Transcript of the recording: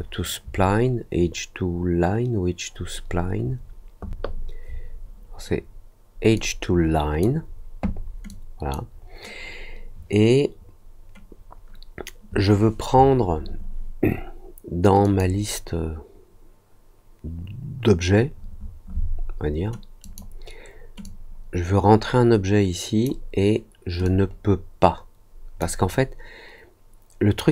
to spline, H2 line, ou H2 spline. C'est H2 line, voilà. Et je veux prendre dans ma liste d'objets, on va dire, je veux rentrer un objet ici et je ne peux pas, parce qu'en fait le truc